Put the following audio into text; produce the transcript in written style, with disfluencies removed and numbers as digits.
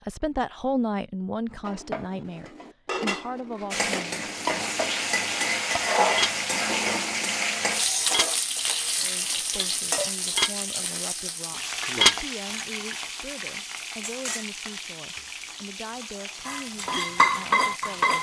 I spent that whole night in one constant nightmare, in the heart of a volcano. Spaces under the form of eruptive rock. At 2 p.m. we reached Brugge, a village on the seashore, and the guide there pointed his gaze at Uncle Frederick.